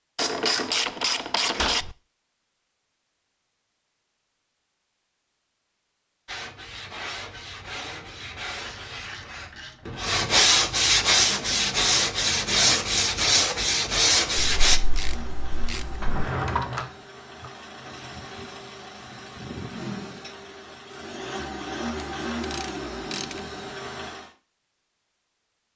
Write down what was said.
(no speech)